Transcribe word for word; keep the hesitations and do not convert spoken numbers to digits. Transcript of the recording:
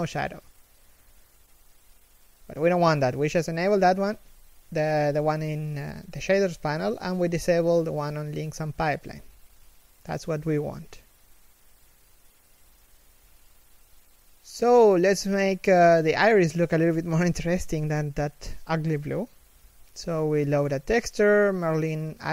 shadow. But we don't want that. We just enable that one, the the one in uh, the shaders panel, and we disable the one on links and pipeline. That's what we want. So let's make uh, the iris look a little bit more interesting than that ugly blue. So we load a texture, Merlin